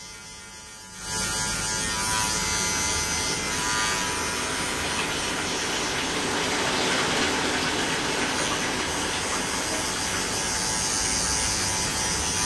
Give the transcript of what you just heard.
(no speech)